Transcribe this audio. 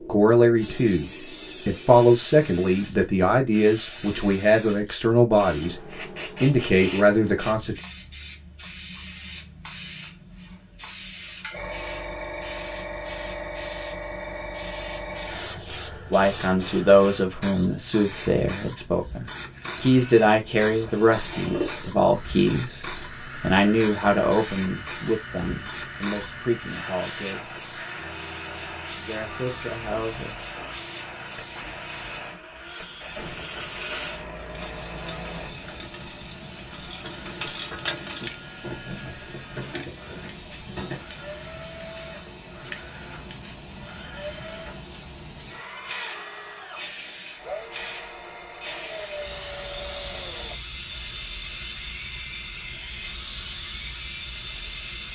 Corollary 2. It follows, secondly, that the ideas which we have of external bodies indicate rather the constitution like unto those of whom the soothsayer had spoken. Keys did I carry, the rustiest of all keys, and I knew how to open with them the most creaking of all gates. Zarathustra, however,